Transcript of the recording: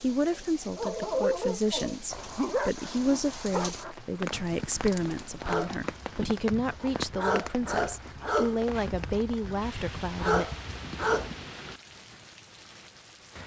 He would have consulted the court physicians, but he was afraid they would try experiments upon her. But he could not reach the little princess, who lay like a baby laughter cloud in the